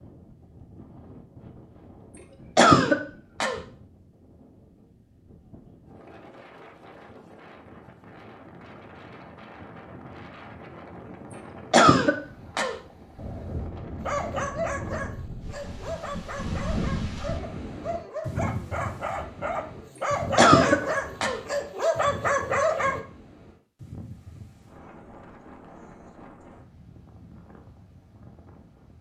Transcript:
(no speech)